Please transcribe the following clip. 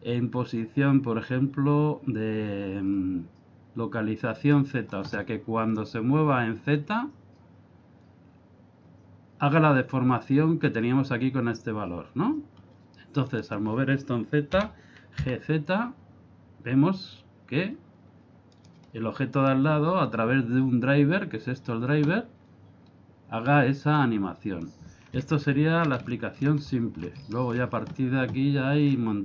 en posición, por ejemplo, de localización Z, o sea que cuando se mueva en Z haga la deformación que teníamos aquí con este valor, ¿no? Entonces, al mover esto en Z, GZ, vemos que el objeto de al lado, a través de un driver, que es esto el driver, haga esa animación. Esto sería la explicación simple. Luego ya a partir de aquí ya hay un montón